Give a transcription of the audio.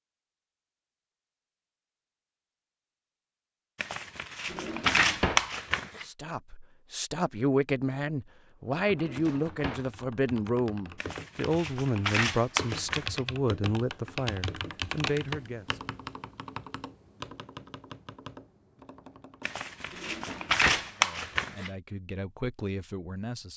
Stop, you wicked man! Why did you look into the forbidden room?" The old woman then brought some sticks of wood and lit the fire, and bade her guest. And I could get out quickly if it were necessary.